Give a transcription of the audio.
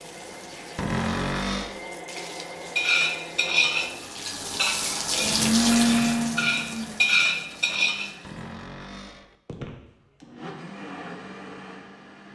(no speech)